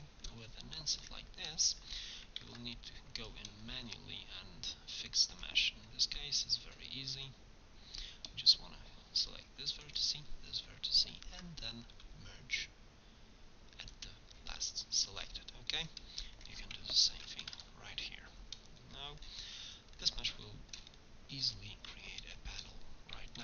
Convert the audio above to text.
with a mesh like this, you will need to go in manually and fix the mesh. In this case it's very easy. You just want to select this vertex, and then merge at the last selected. Okay, you can do the same thing right here. Now this mesh will easily create a panel right now.